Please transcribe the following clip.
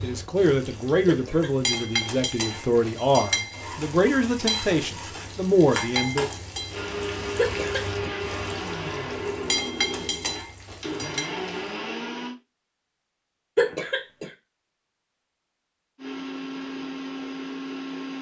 It is clear that the greater the privileges of the executive authority are, the greater is the temptation, the more the ambition.